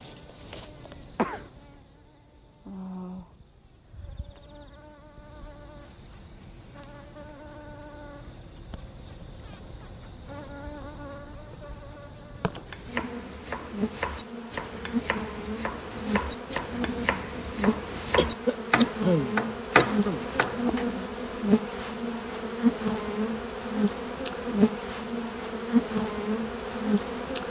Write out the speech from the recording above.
Oh.